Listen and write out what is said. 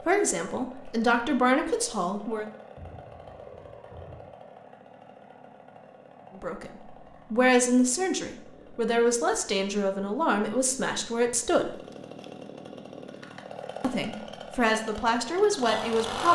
For example, in Dr. Barnicott's hall were broken, whereas in the surgery, where there was less danger of an alarm, it was smashed where it stood. For as the plaster was wet, it was